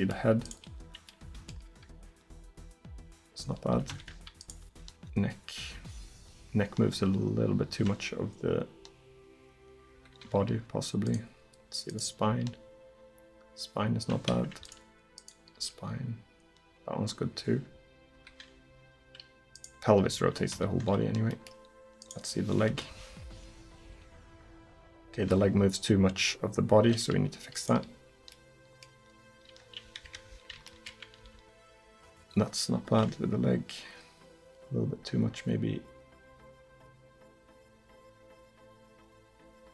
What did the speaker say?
The head. It's not bad. Neck moves a little bit too much of the body, possibly. Let's see the spine. Spine is not bad. Spine. That one's good too. Pelvis rotates the whole body anyway. Let's see the leg. Okay, the leg moves too much of the body, so we need to fix that. That's not bad with the leg. A little bit too much, maybe.